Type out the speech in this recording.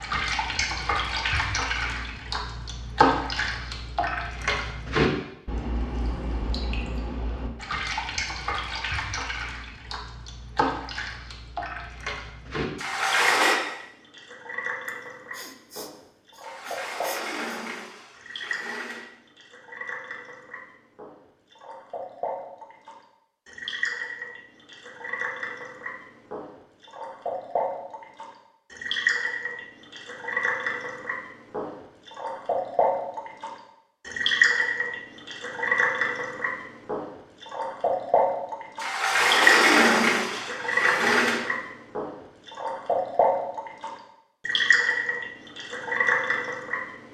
(no speech)